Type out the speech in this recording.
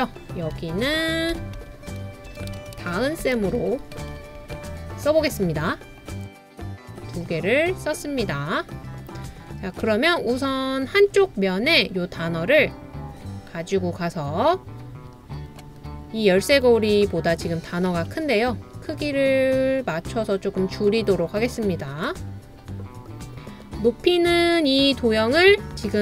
여기는 다은 셈으로 써보겠습니다. 2개를 썼습니다. 자, 그러면 우선 한쪽 면에 이 단어를 가지고 가서 이 열쇠고리보다 지금 단어가 큰데요. 크기를 맞춰서 조금 줄이도록 하겠습니다. 높이는 이 도형을 지금